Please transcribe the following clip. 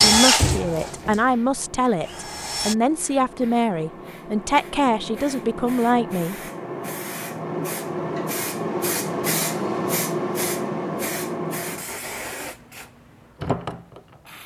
You must hear it, and I must tell it, and then see after Mary, and take care she doesn't become like me.